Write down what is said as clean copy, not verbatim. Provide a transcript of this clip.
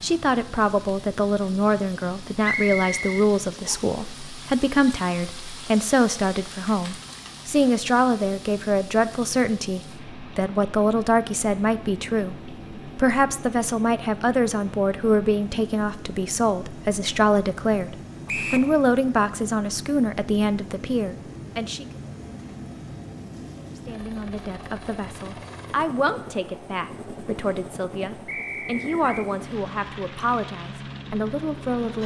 She thought it probable that the little northern girl did not realize the rules of the school, had become tired, and so started for home. Seeing Estralla there gave her a dreadful certainty that what the little darky said might be true. Perhaps the vessel might have others on board who were being taken off to be sold, as Estralla declared, and were loading boxes on a schooner at the end of the pier, and she standing on the deck of the vessel. "I won't take it back," retorted Sylvia, "and you are the ones who will have to apologize," and the little girl of